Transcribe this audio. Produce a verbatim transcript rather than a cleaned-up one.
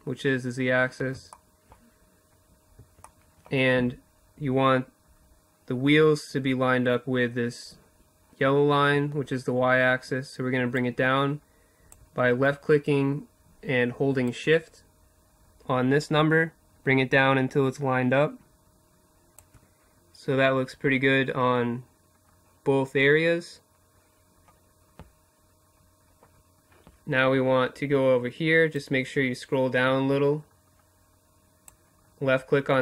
which is the z-axis, and you want the wheels to be lined up with this yellow line, which is the y-axis. So we're going to bring it down by left clicking and holding shift on this number, bring it down until it's lined up. So that looks pretty good on both areas. Now we want to go over here, just make sure you scroll down a little, left click on